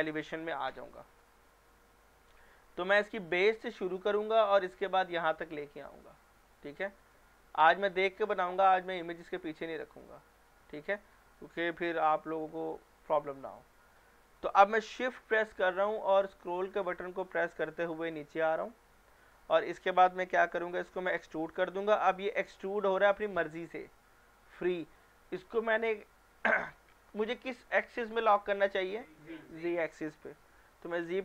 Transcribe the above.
Elevation में आ जाऊंगा। तो मैं इसकी बेस से शुरू करूंगा और इसके बाद यहाँ तक लेके आऊँगा। ठीक है, आज मैं देख के बनाऊंगा, आज मैं इमेज इसके पीछे नहीं रखूँगा। ठीक है, क्योंकि फिर आप लोगों को प्रॉब्लम ना हो। तो अब मैं शिफ्ट प्रेस कर रहा हूँ और स्क्रॉल के बटन को प्रेस करते हुए नीचे आ रहा हूँ और इसके बाद मैं क्या करूँगा, इसको मैं एक्सट्रूड कर दूंगा। अब ये एक्सट्रूड हो रहा है अपनी मर्जी से फ्री। इसको मैंने मुझे किस एक्सिस में लॉक करना चाहिए, जी एक्सिस पे। तो मैं जी